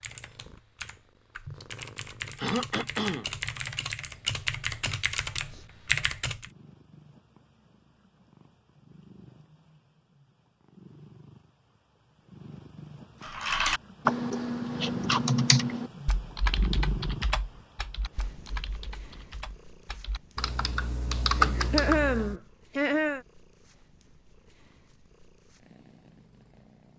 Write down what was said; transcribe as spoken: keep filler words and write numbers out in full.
Ahem. Ahem.